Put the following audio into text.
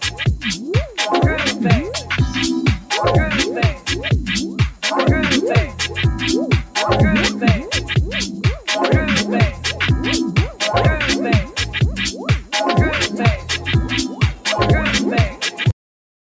(no speech)